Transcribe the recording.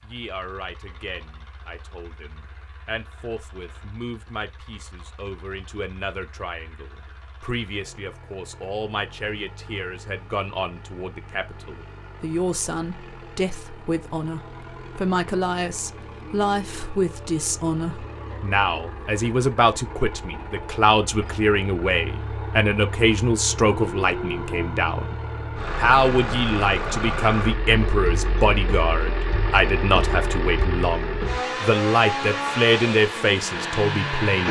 Ye are right again, I told him, and forthwith moved my pieces over into another triangle. Previously, of course, all my charioteers had gone on toward the capital. For your son, death with honour. For Michaelias, life with dishonour. Now, as he was about to quit me, the clouds were clearing away, and an occasional stroke of lightning came down. How would ye like to become the Emperor's bodyguard? I did not have to wait long. The light that flared in their faces told me plainly